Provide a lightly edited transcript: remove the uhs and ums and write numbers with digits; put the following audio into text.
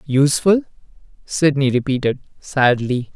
Useful? Sydney repeated sadly.